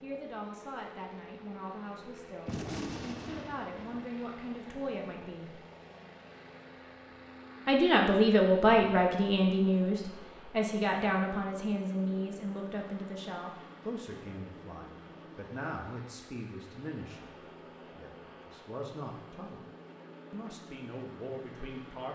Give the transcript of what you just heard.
Here the doll saw it that night when all the house was still, and stood about it wondering what kind of toy it might be. "I do not believe it will bite," Raggedy Andy mused, as he got down upon his hands and knees and looked up into the shell. Closer came the fly, but now its speed was diminished. Yet this was not Tom. "There must be no war between parts